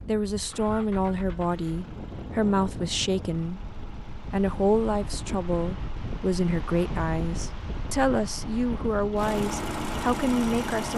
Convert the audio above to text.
There was a storm in all her body, her mouth was shaken, and a whole life's trouble was in her great eyes. Tell us, you who are wise, how can we make ourselves